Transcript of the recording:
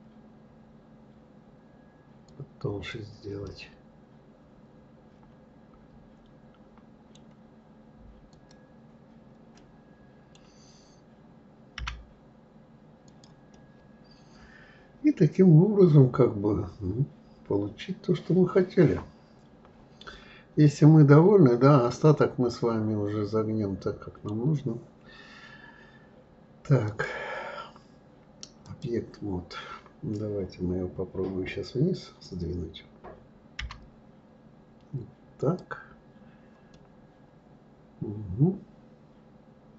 потолще сделать. И таким образом как бы получить то, что мы хотели. Если мы довольны, да, остаток мы с вами уже загнем так, как нам нужно. Так, объект мод. Давайте мы его попробуем сейчас вниз сдвинуть. Так. Угу.